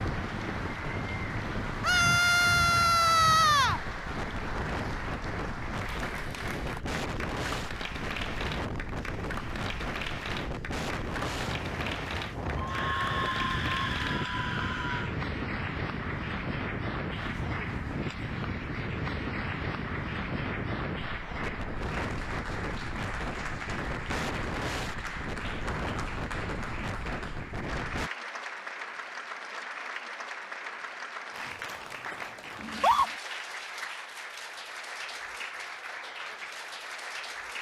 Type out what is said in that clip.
(no speech)